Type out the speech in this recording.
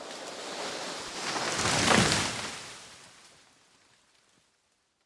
(no speech)